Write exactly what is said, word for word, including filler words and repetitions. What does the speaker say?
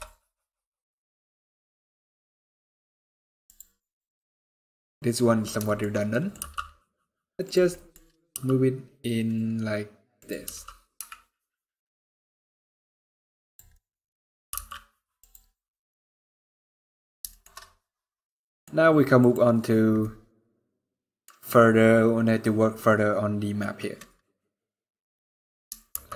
This one is somewhat redundant. Let's just move it in like this. Now we can move on to further, we need to work further on the map here.